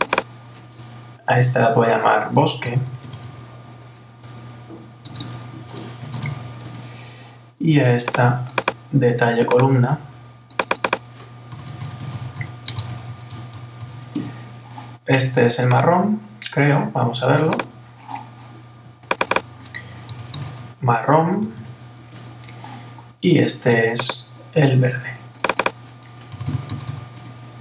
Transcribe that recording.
A esta la voy a llamar bosque. Y a esta detalle columna. Este es el marrón, creo, vamos a verlo. Marrón. Y este es el verde.